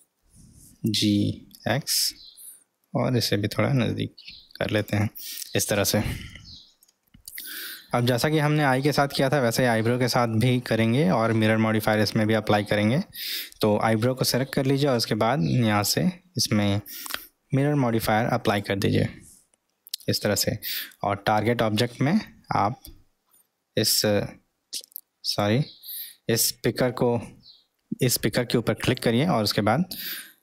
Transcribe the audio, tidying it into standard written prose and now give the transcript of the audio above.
GX और इसे भी थोड़ा नज़दीक कर लेते हैं इस तरह से। अब जैसा कि हमने आई के साथ किया था वैसे आईब्रो के साथ भी करेंगे और मिरर मॉडिफायर इसमें भी अप्लाई करेंगे। तो आईब्रो को सेलेक्ट कर लीजिए और उसके बाद यहाँ से इसमें मिरर मॉडिफायर अप्लाई कर दीजिए इस तरह से। और टारगेट ऑब्जेक्ट में आप इस पिकर के ऊपर क्लिक करिए और उसके बाद